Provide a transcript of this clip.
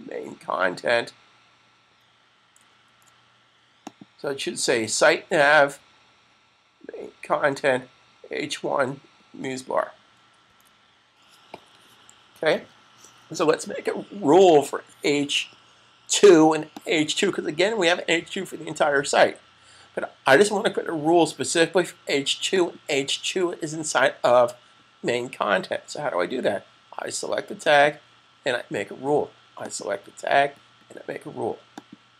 main content. So it should say site nav, main content, H1 news bar. Okay, so let's make a rule for H2 and H2, because again we have H2 for the entire site. But I just want to put a rule specifically for H2, and H2 is inside of main content. So how do I do that? I select the tag and I make a rule. I select the tag and I make a rule.